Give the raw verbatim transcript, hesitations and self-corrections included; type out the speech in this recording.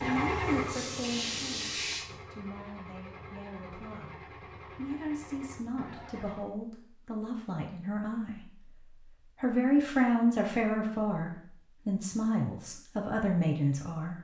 It's a cold heart, tomorrow they ne'er reply, and yet I cease not to behold the love light in her eye. Her very frowns are fairer far than smiles of other maidens are.